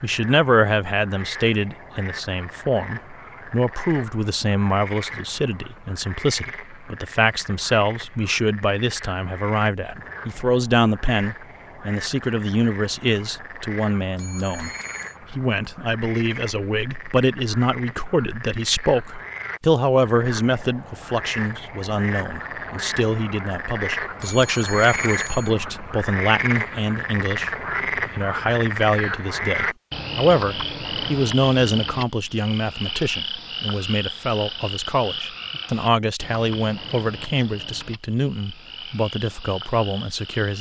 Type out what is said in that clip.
We should never have had them stated in the same form, nor proved with the same marvelous lucidity and simplicity, but the facts themselves we should by this time have arrived at. He throws down the pen, and the secret of the universe is, to one man, known. He went, I believe, as a Whig, but it is not recorded that he spoke. Still, however, his method of fluxions was unknown, and still he did not publish it. His lectures were afterwards published both in Latin and English, and are highly valued to this day. However, he was known as an accomplished young mathematician, and was made a fellow of his college. In August, Halley went over to Cambridge to speak to Newton about the difficult problem and secure his